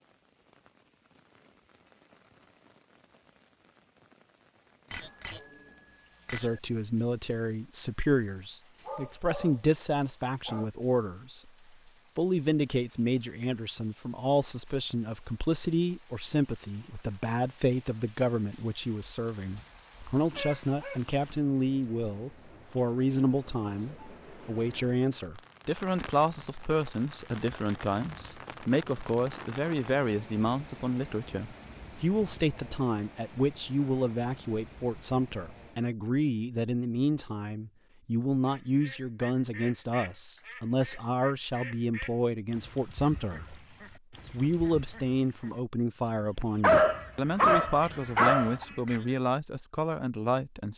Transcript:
to his military superiors, expressing dissatisfaction with orders, fully vindicates Major Anderson from all suspicion of complicity or sympathy with the bad faith of the government which he was serving. Colonel Chestnut and Captain Lee will, for a reasonable time, await your answer. Different classes of persons at different times make, of course, very various demands upon literature. You will state the time at which you will evacuate Fort Sumter, and agree that in the meantime you will not use your guns against us, unless ours shall be employed against Fort Sumter. We will abstain from opening fire upon you. Elementary particles of language will be realized as color and light and